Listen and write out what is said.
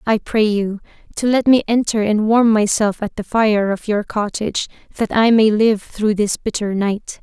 I pray you, to let me enter and warm myself at the fire of your cottage, that I may live through this bitter night.